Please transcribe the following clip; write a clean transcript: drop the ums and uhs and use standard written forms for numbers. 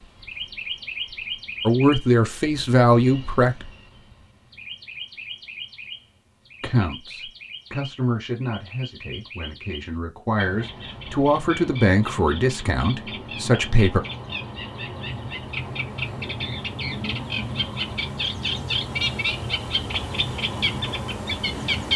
are worth their face value. Counts. Customers should not hesitate, when occasion requires, to offer to the bank for a discount such paper.